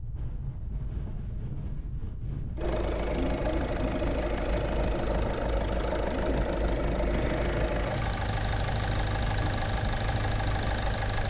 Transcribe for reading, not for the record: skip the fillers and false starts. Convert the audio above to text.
(no speech)